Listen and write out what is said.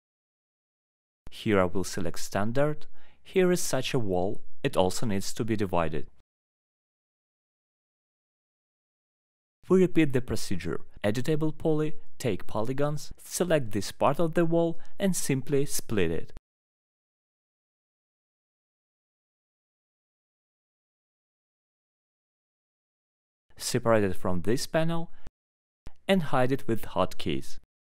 Here I will select standard. Here is such a wall. It also needs to be divided. We repeat the procedure. Editable poly, take polygons, select this part of the wall and simply split it. Separate it from this panel and hide it with hotkeys.